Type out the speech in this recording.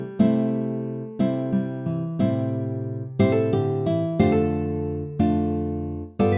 (no speech)